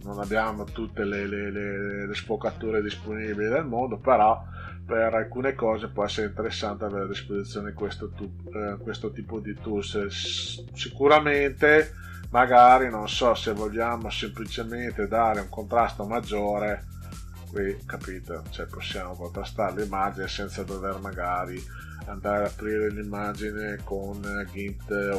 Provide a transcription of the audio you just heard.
non abbiamo tutte le sfocature disponibili del mondo, però per alcune cose può essere interessante avere a disposizione questo tipo di tools. Sicuramente magari, non so, se vogliamo semplicemente dare un contrasto maggiore, qui capite, cioè possiamo contrastare l'immagine senza dover magari andare ad aprire l'immagine con GIMP